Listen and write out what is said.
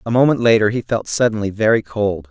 A moment later, he felt suddenly very cold.